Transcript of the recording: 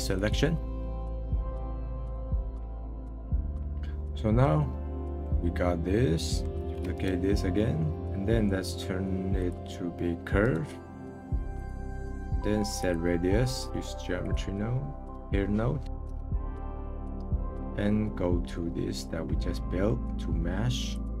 selection. So now we got this. Duplicate this again, and then let's turn it to be curve. Then set radius, use geometry node, here node, and go to this that we just built to mesh.